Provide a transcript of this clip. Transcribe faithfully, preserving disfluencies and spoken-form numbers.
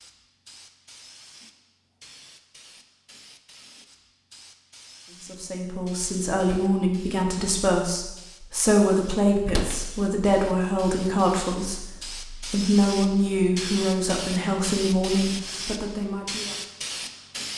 Of Saint Paul's since early morning began to disperse. So were the plague pits, where the dead were hurled in cartfuls, and no one knew who rose up in health in the morning, but that they might be